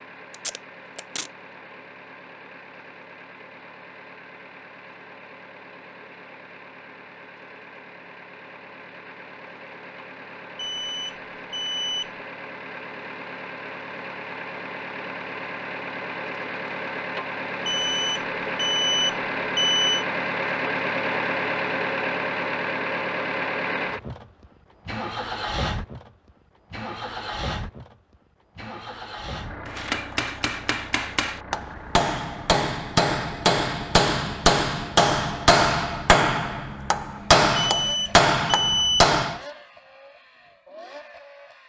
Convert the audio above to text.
(no speech)